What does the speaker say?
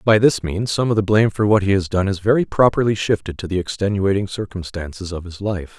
By this means, some of the blame for what he has done is very properly shifted to the extenuating circumstances of his life.